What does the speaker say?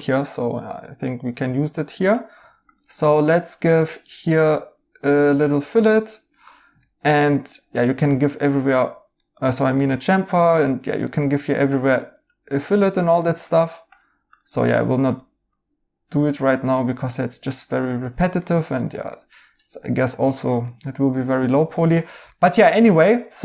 here, so I think we can use that here. So let's give here a little fillet, and yeah, you can give everywhere, so I mean a chamfer, and yeah, you can give here everywhere a fillet and all that stuff. So yeah, I will not do it right now because it's just very repetitive, and yeah, I guess also it will be very low poly. But yeah, anyway, so